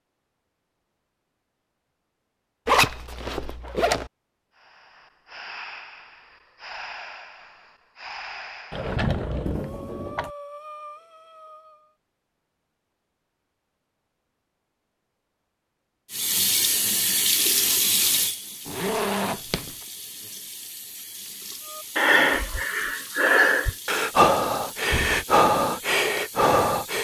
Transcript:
(no speech)